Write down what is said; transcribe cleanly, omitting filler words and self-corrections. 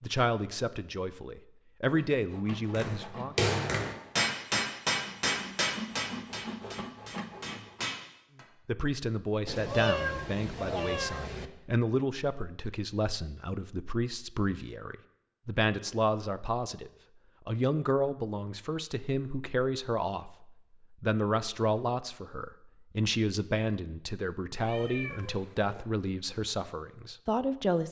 The child accepted joyfully. Every day, Luigi let his father... The priest and the boy sat down on a bank by the wayside, and the little shepherd took his lesson out of the priest's breviary. The bandit's laws are positive. A young girl belongs first to him who carries her off. Then the rest draw lots for her, and she is abandoned to their brutality until death relieves her sufferings. Thought of jealousy